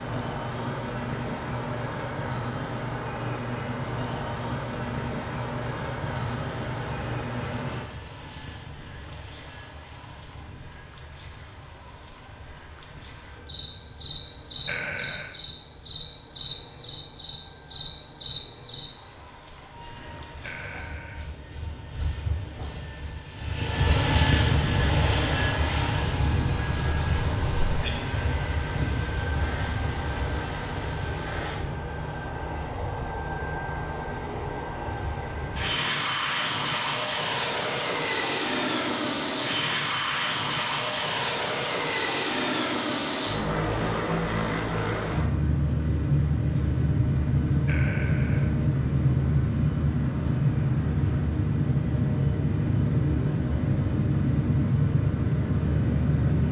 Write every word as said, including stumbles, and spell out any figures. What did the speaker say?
(no speech)